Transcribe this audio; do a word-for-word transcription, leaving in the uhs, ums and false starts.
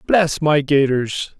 Bless my gators.